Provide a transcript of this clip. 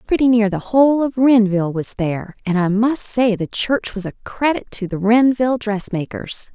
Pretty near the whole of Wrenville was there, and I must say the church was a credit to the Wrenville dressmakers.